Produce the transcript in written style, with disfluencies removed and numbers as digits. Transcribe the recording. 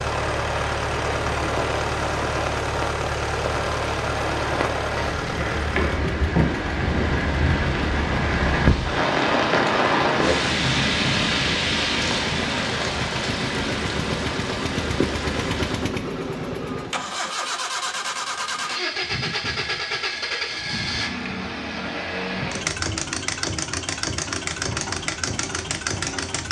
(no speech)